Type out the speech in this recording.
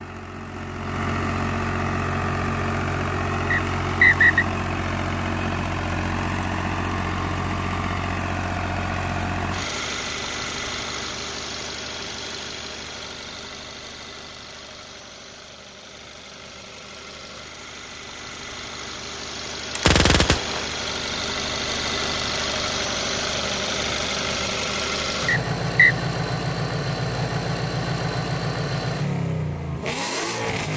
(no speech)